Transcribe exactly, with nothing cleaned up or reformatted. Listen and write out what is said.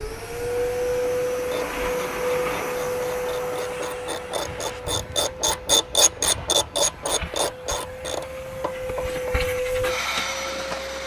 (no speech)